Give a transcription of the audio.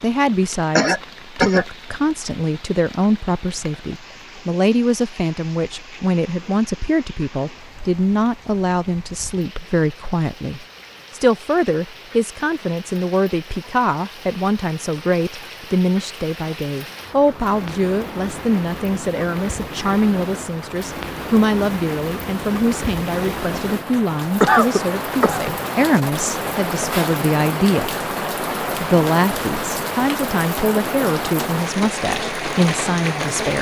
They had, besides, to look constantly to their own proper safety. Milady was a phantom which, when it had once appeared to people, did not allow them to sleep very quietly. Still further, his confidence in the worthy Picard, at one time so great, diminished day by day. "Oh, pardieu, less than nothing," said Aramis, a charming little seamstress, whom I love dearly, and from whose hand I requested a few lines as a sort of keepsake. Aramis had discovered the idea. The lackeys, time to time, pulled a hair or two from his mustache, in sign of despair.